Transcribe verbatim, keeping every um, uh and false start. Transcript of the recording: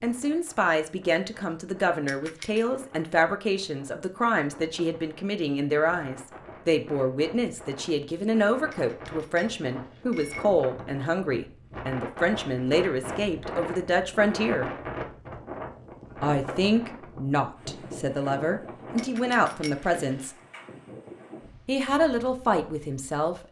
And soon spies began to come to the governor with tales and fabrications of the crimes that she had been committing in their eyes. They bore witness that she had given an overcoat to a Frenchman who was cold and hungry, and the Frenchman later escaped over the Dutch frontier. "I think not," said the lover, and he went out from the presence. He had a little fight with himself